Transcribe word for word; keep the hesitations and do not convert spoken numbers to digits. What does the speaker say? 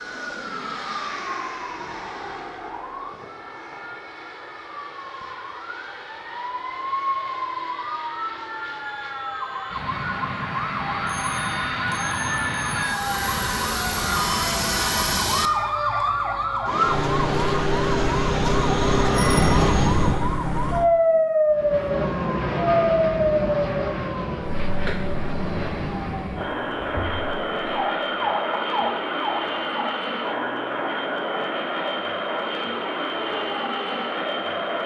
(no speech)